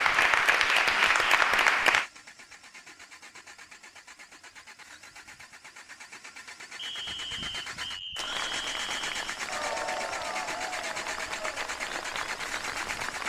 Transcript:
(no speech)